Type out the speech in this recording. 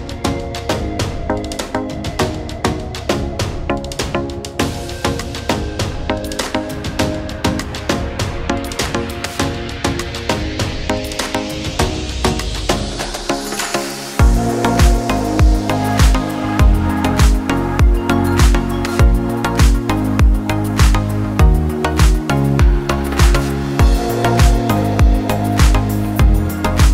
(no speech)